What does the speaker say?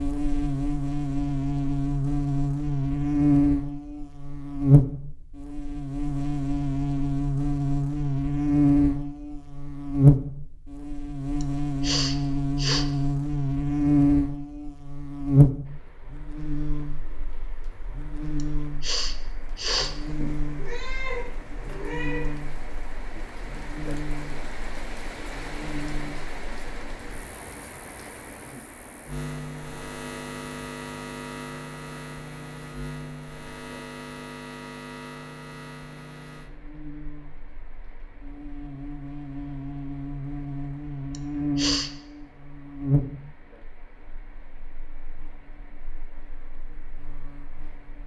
(no speech)